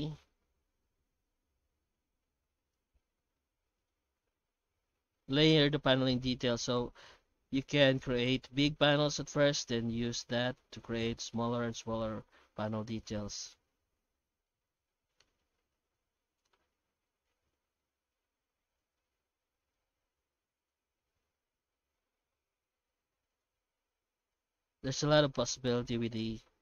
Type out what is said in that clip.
layer the paneling detail. So you can create big panels at first, then use that to create smaller and smaller panel details. There's a lot of possibility with the